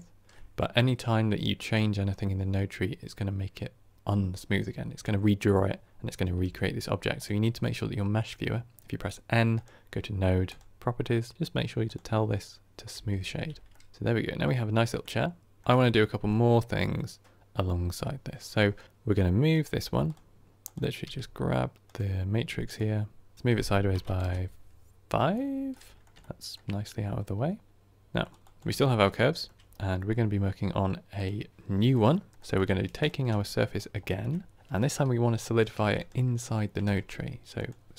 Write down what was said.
But any time that you change anything in the node tree, it's going to make it unsmooth again. It's going to redraw it and it's going to recreate this object. So you need to make sure that your mesh viewer, if you press N, go to node properties, just make sure you tell this to smooth shade. So there we go. Now we have a nice little chair. I want to do a couple more things alongside this. So we're going to move this one, literally just grab the matrix here. Let's move it sideways by 5. That's nicely out of the way. Now we still have our curves and we're going to be working on a new one. So we're going to be taking our surface again, and this time we want to solidify it inside the node tree. So